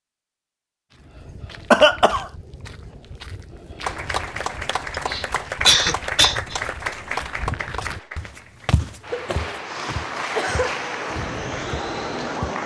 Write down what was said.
(no speech)